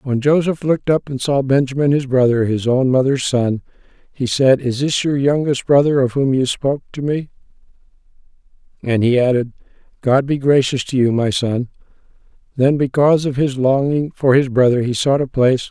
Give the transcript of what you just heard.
When Joseph looked up and saw Benjamin his brother, his own mother's son, he said, "Is this your youngest brother of whom you spoke to me?" And he added, "God be gracious to you, my son." Then because of his longing for his brother, he sought a place